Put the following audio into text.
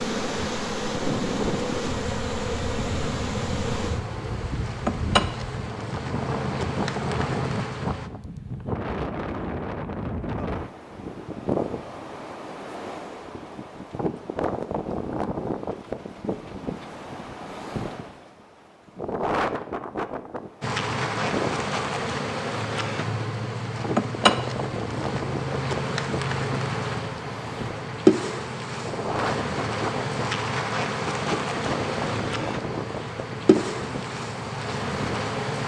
(no speech)